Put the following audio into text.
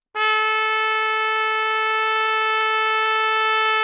(no speech)